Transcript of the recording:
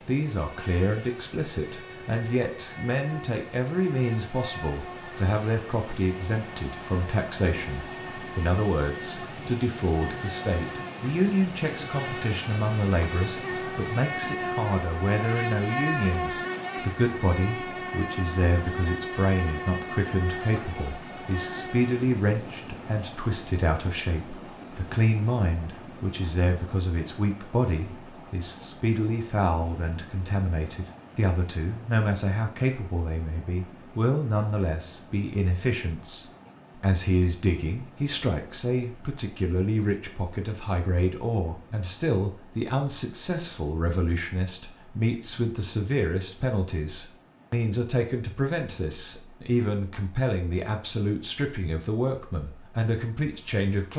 These are clear and explicit, and yet men take every means possible to have their property exempted from taxation. In other words, to defraud the state. The union checks competition among the labourers, but makes it harder where there are no unions. The good body, which is there because its brain is not quick and capable, is speedily wrenched and twisted out of shape. The clean mind, which is there because of its weak body, is speedily fouled and contaminated. The other two, no matter how capable they may be, will nonetheless be inefficients. As he is digging, he strikes a particularly rich pocket of high-grade ore, and still the unsuccessful revolutionist meets with the severest penalties. Means are taken to prevent this, even compelling the absolute stripping of the workman and a complete change of clothes.